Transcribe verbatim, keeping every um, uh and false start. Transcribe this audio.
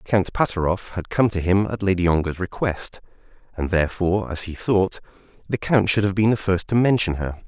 Count Pateroff had come to him at Lady Ongar's request, and therefore, as he thought, the Count should have been the first to mention her,